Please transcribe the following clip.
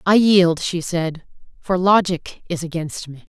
"I yield," she said, "for logic is against me."